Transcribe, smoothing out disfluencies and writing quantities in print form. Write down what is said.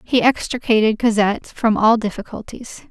He extricated Cosette from all difficulties.